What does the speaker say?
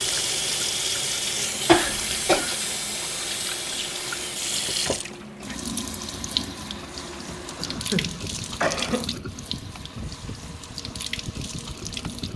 (no speech)